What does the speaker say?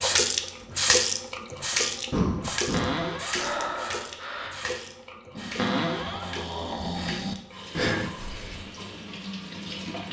(no speech)